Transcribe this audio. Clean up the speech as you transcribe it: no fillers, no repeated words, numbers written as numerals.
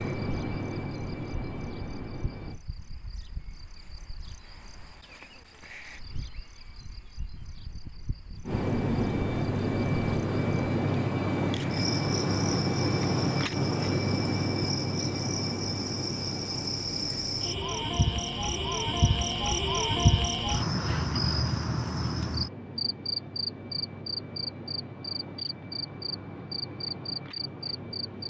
(no speech)